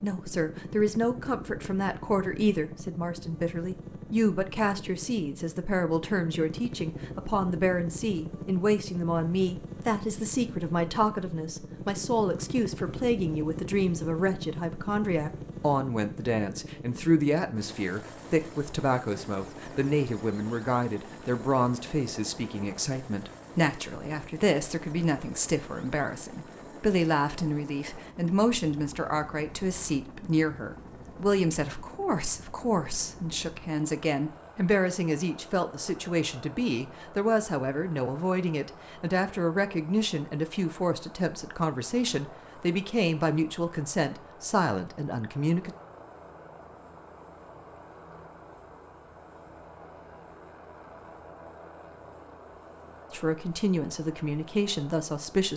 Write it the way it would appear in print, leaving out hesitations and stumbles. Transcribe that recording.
"No, sir, there is no comfort from that quarter either," said Marston, bitterly. "You but cast your seeds, as the parable terms your teaching, upon the barren sea, in wasting them on me. That is the secret of my talkativeness, my sole excuse for plaguing you with the dreams of a wretched hypochondriac." On went the dance, and through the atmosphere, thick with tobacco smoke, the native women were guided, their bronzed faces speaking excitement. Naturally, after this, there could be nothing stiff or embarrassing. Billy laughed in relief, and motioned Mr. Arkwright to a seat near her. William said, of course, and shook hands again. Embarrassing as each felt the situation to be, there was, however, no avoiding it, and after a recognition and a few forced attempts at conversation, they became, by mutual consent, silent and uncommunicative. For a continuance of the communication thus auspiciously